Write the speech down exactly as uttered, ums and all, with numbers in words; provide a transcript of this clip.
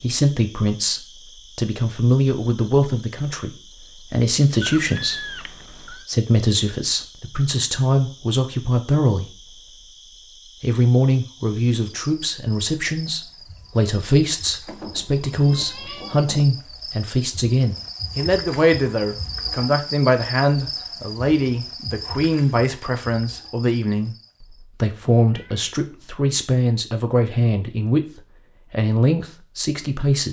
He sent a prince to become familiar with the wealth of the country and its institutions, said Mentezufis. The prince's time was occupied thoroughly. Every morning reviews of troops and receptions, later feasts, spectacles, hunting, and feasts again. He led the way thither, conducting by the hand a lady, the queen by his preference, of the evening. They formed a strip three spans of a great hand in width, and in length sixty paces.